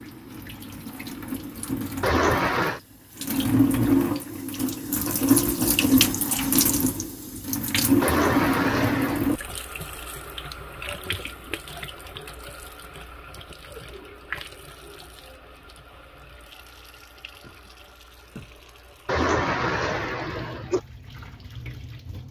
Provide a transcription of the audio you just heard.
(no speech)